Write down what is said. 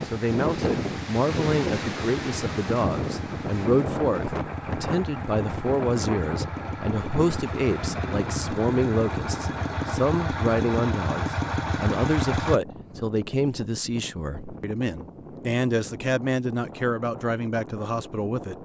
So they mounted, marvelling at the greatness of the dogs, and rode forth, attended by the 4 Wazirs and a host of apes like swarming locusts, some riding on dogs, and others afoot, till they came to the seashore. Him in. And as the cabman did not care about driving back to the hospital with it,